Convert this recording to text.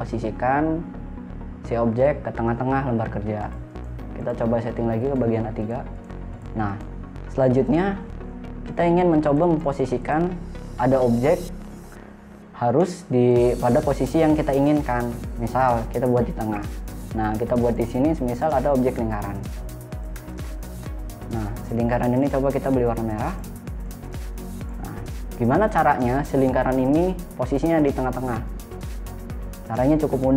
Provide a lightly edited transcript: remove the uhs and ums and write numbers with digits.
Posisikan si objek ke tengah-tengah lembar kerja. Kita coba setting lagi ke bagian A3. Nah, selanjutnya kita ingin mencoba memposisikan ada objek harus pada posisi yang kita inginkan. Misal kita buat di tengah. Nah, kita buat di sini semisal ada objek lingkaran. Nah, si lingkaran ini coba kita beli warna merah. Nah, gimana caranya si lingkaran ini posisinya di tengah-tengah? Caranya cukup mudah.